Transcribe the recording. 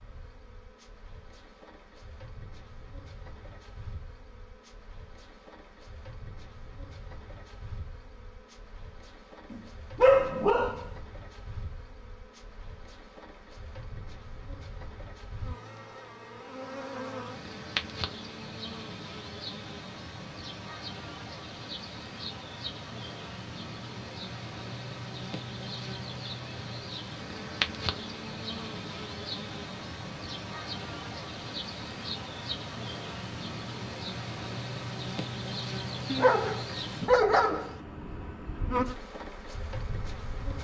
(no speech)